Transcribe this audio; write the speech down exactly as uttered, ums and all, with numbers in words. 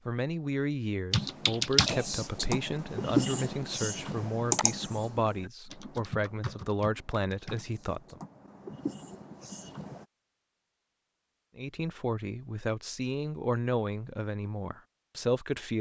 For many weary years, Olbers kept up a patient and unremitting search for more of these small bodies, or fragments of the large planet as he thought them. In eighteen forty, without seeing or knowing of any more, himself could feel